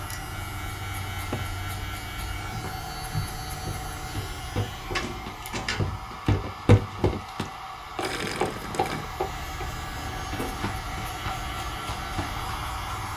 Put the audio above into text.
(no speech)